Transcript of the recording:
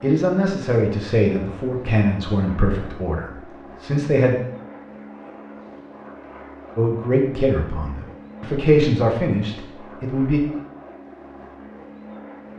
It is unnecessary to say that the four canons were in perfect order, since they had owed great care upon them. If occasions are finished, it will be